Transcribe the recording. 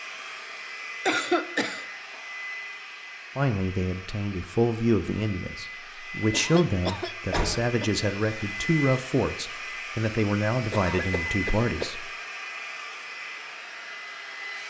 Finally they obtained a full view of the Indians, which showed them that the savages had erected 2 rough forts, and that they were now divided into 2 parties.